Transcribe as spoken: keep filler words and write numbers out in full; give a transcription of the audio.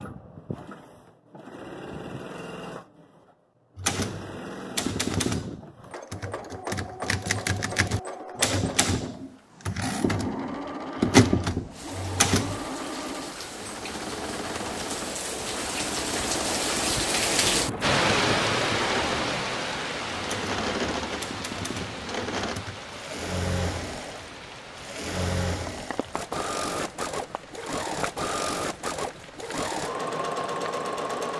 (no speech)